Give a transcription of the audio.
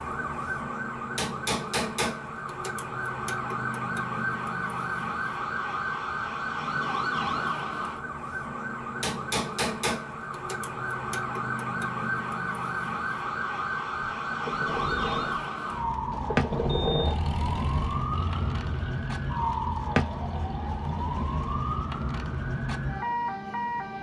(no speech)